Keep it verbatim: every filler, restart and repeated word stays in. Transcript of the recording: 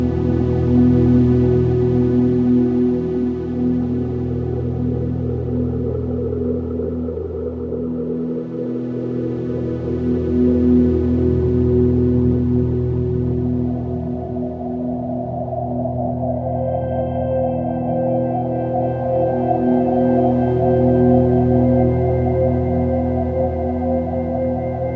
(no speech)